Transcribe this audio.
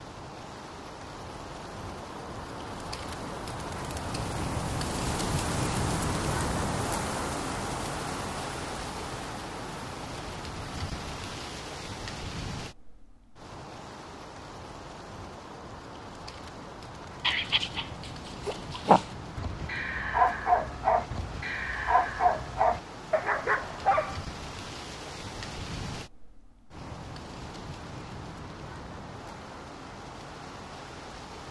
(no speech)